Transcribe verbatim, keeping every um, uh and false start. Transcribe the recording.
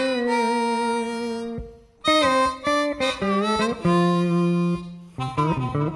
(no speech)